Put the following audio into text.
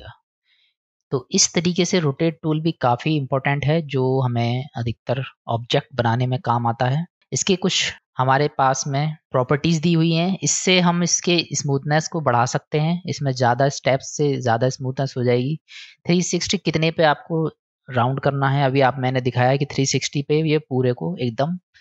तो इस तरीके से रोटेट टूल भी काफ़ी इम्पोर्टेंट है, जो हमें अधिकतर ऑब्जेक्ट बनाने में काम आता है। इसके कुछ हमारे पास में प्रॉपर्टीज़ दी हुई हैं, इससे हम इसके स्मूथनेस को बढ़ा सकते हैं। इसमें ज़्यादा स्टेप्स से ज़्यादा स्मूथनेस हो जाएगी। 360 कितने पे आपको राउंड करना है, अभी मैंने दिखाया कि 360 पे ये पूरे को एकदम